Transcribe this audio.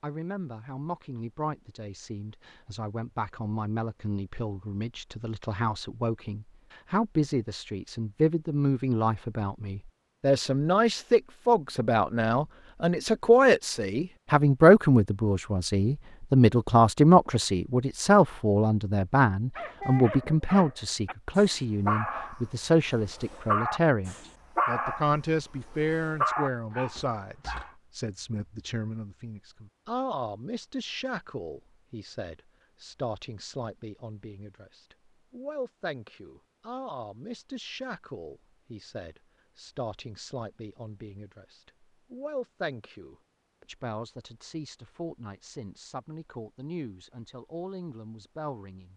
I remember how mockingly bright the day seemed as I went back on my melancholy pilgrimage to the little house at Woking. How busy the streets and vivid the moving life about me. There's some nice thick fogs about now, and it's a quiet sea. Having broken with the bourgeoisie, the middle-class democracy would itself fall under their ban and would be compelled to seek a closer union with the socialistic proletariat. Let the contest be fair and square on both sides, said Smith, the chairman of the Phoenix Committee. Ah, Mr. Shackle, he said, starting slightly on being addressed. Well, thank you. Ah, Mr. Shackle, he said, starting slightly on being addressed. Well, thank you. Church bells that had ceased a fortnight since suddenly caught the news until all England was bell-ringing.